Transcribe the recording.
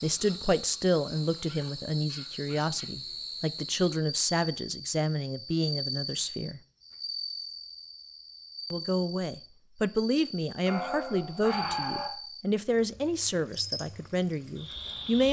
They stood quite still and looked at him with uneasy curiosity, like the children of savages examining a being of another sphere. "I will go away. But believe me, I am heartily devoted to you, and if there is any service that I could render you, you may